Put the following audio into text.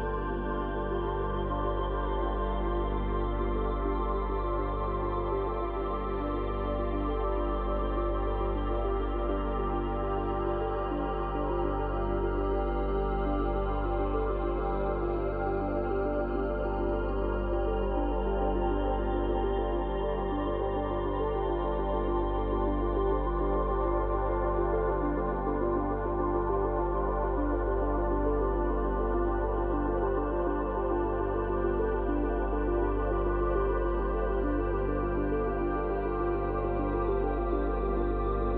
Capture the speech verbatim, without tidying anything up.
(no speech)